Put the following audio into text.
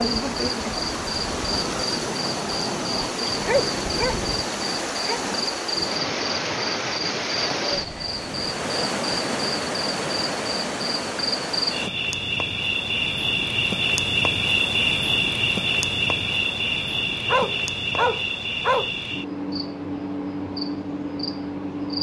(no speech)